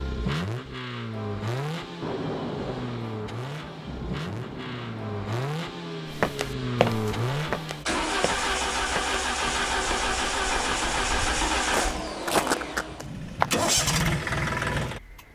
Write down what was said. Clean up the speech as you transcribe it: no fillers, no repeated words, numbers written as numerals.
(no speech)